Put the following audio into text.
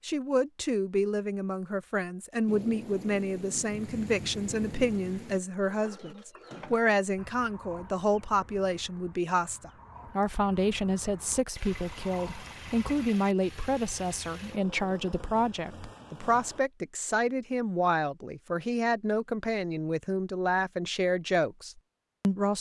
She would, too, be living among her friends and would meet with many of the same convictions and opinions as her husband's, whereas in Concord, the whole population would be hostile. Our foundation has had 6 people killed, including my late predecessor in charge of the project. The prospect excited him wildly, for he had no companion with whom to laugh and share jokes. Ross